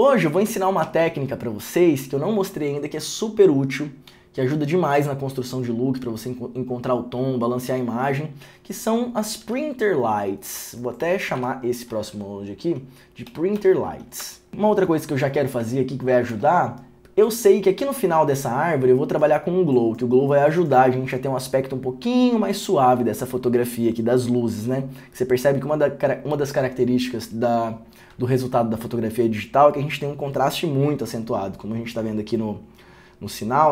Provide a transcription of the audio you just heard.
Hoje eu vou ensinar uma técnica para vocês que eu não mostrei ainda, que é super útil, que ajuda demais na construção de look, para você encontrar o tom, balancear a imagem, que são as printer lights. Vou até chamar esse próximo áudio aqui de printer lights. Uma outra coisa que eu já quero fazer aqui que vai ajudar, eu sei que aqui no final dessa árvore eu vou trabalhar com um glow, que o glow vai ajudar a gente a ter um aspecto um pouquinho mais suave dessa fotografia aqui, das luzes, né? Você percebe que uma das características do resultado da fotografia digital é que a gente tem um contraste muito acentuado, como a gente está vendo aqui no sinal.